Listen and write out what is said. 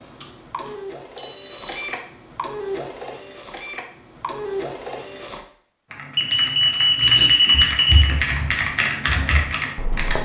(no speech)